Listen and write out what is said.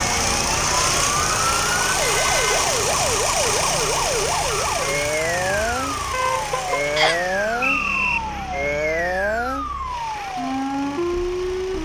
(no speech)